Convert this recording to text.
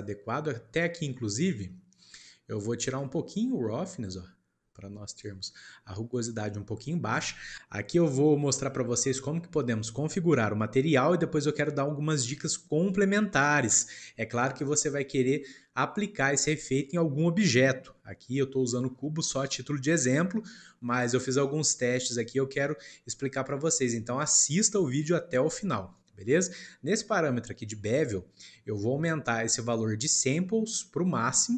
adequado. Até aqui, inclusive, eu vou tirar um pouquinho o roughness, ó, para nós termos a rugosidade um pouquinho baixa. Aqui eu vou mostrar para vocês como que podemos configurar o material e depois eu quero dar algumas dicas complementares. É claro que você vai querer aplicar esse efeito em algum objeto. Aqui eu estou usando o cubo só a título de exemplo, mas eu fiz alguns testes aqui, eu quero explicar para vocês. Então assista o vídeo até o final. Beleza? Nesse parâmetro aqui de bevel, eu vou aumentar esse valor de samples para o máximo.